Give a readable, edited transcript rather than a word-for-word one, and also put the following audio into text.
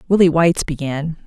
Willie White's began,